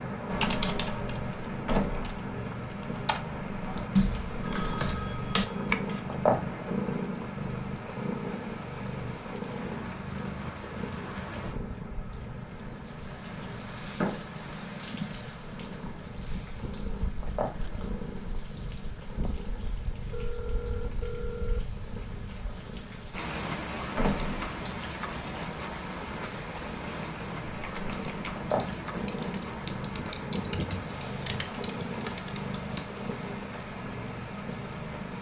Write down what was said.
(no speech)